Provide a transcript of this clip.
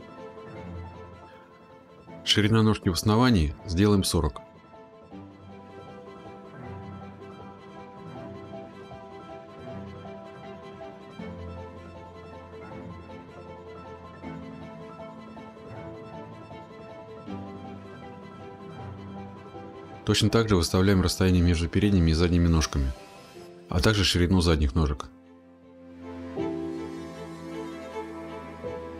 Ширина ножки в основании сделаем 40. Точно так же выставляем расстояние между передними и задними ножками, а также ширину задних ножек.